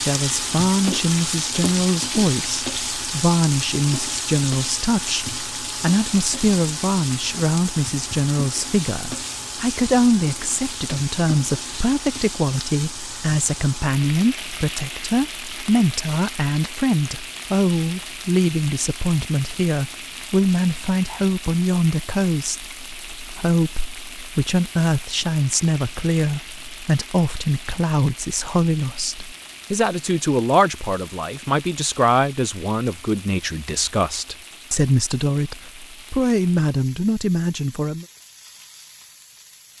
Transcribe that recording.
There was varnish in Mrs. General's voice, varnish in Mrs. General's touch, an atmosphere of varnish round Mrs. General's figure. I could only accept it on terms of perfect equality as a companion, protector, mentor, and friend. Oh, leaving disappointment here, will man find hope on yonder coast? Hope, which on earth shines never clear, and oft in clouds is wholly lost. His attitude to a large part of life might be described as one of good-natured disgust, said Mr. Dorrit. Pray, madam, do not imagine for a